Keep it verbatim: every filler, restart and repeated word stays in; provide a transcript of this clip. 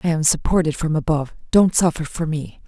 I am supported from above. Don't suffer for me.